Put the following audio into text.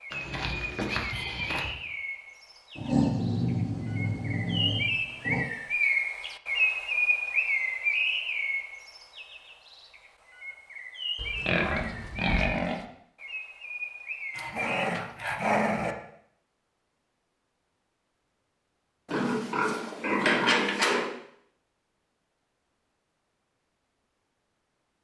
(no speech)